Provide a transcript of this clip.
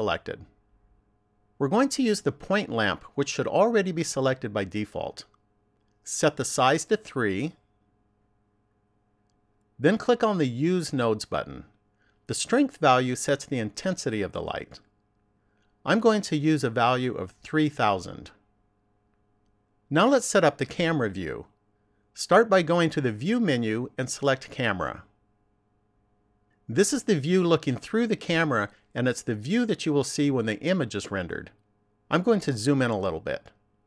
selected. We're going to use the point lamp, which should already be selected by default. Set the size to 3. Then click on the Use Nodes button. The strength value sets the intensity of the light. I'm going to use a value of 3000. Now let's set up the camera view. Start by going to the View menu and select Camera. This is the view looking through the camera, and it's the view that you will see when the image is rendered. I'm going to zoom in a little bit.